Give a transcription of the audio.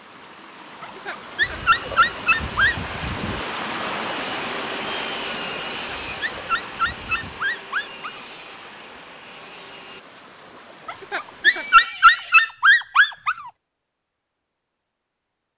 (no speech)